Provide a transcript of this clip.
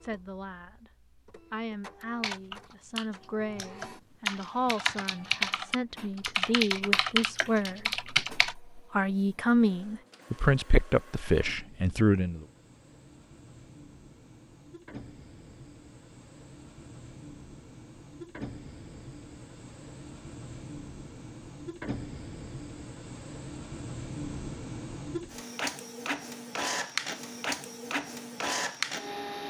said the lad. "I am Ali, the son of Gray, and the Hall Sun hath sent me to thee with this word. Are ye coming?" The prince picked up the fish and threw it into the water.